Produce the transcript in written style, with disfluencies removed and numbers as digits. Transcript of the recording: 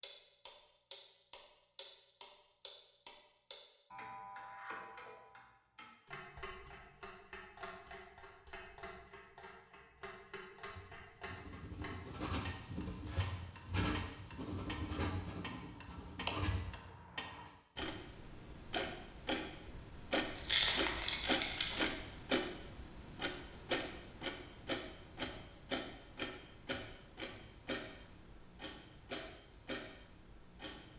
(no speech)